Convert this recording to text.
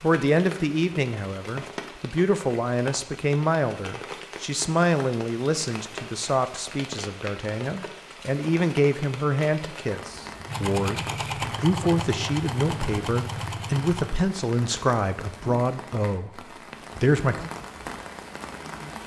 Toward the end of the evening, however, the beautiful lioness became milder. She smilingly listened to the soft speeches of D'Artagnan, and even gave him her hand to kiss. Ward drew forth a sheet of note paper, and with a pencil inscribed a broad O. "There's my